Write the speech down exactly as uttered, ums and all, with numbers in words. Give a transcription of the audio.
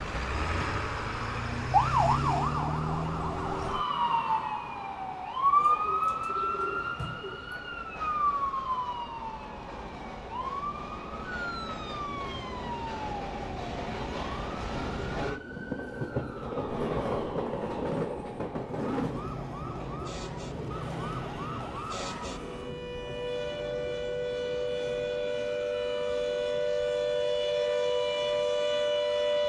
(no speech)